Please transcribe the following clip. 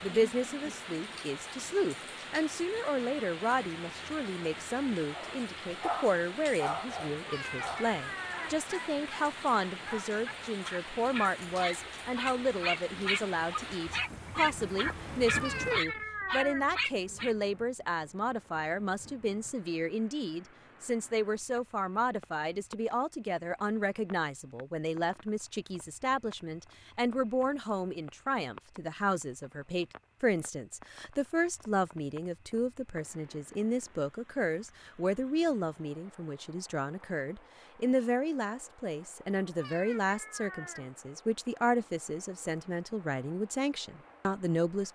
The business of a sleuth is to sleuth, and sooner or later Roddy must surely make some move to indicate the quarter wherein his real interest lay. Just to think how fond of preserved ginger poor Martin was, and how little of it he was allowed to eat. Possibly, this was true, but in that case her labors as modifier must have been severe indeed, since they were so far modified as to be altogether unrecognizable when they left Miss Chickie's establishment and were borne home in triumph to the houses of her patron. For instance, the first love meeting of two of the personages in this book occurs where the real love meeting from which it is drawn occurred, in the very last place and under the very last circumstances which the artifices of sentimental writing would sanction. Not the noblest